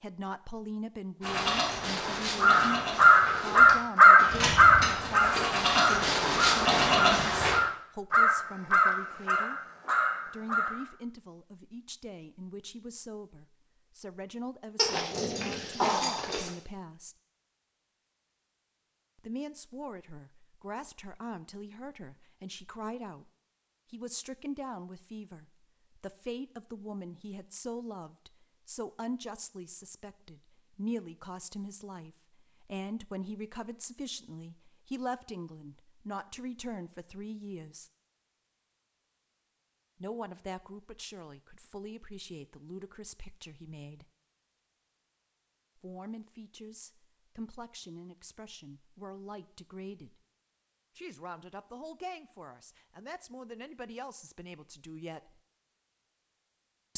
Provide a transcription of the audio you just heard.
Had not Paulina been weary and heavy laden, tied down by the burden of a false accusation dangerous, hopeless from her very cradle? During the brief interval of each day in which he was sober, Sir Reginald Eversleigh was wont to reflect upon the past. The man swore at her, grasped her arm till he hurt her, and she cried out. He was stricken down with fever. The fate of the woman he had so loved, so unjustly suspected, nearly cost him his life, and when he recovered sufficiently, he left England, not to return for 3 years. No one of that group but Shirley could fully appreciate the ludicrous picture he made. Form and features, complexion and expression were alike degraded. "She's rounded up the whole gang for us, and that's more than anybody else has been able to do yet."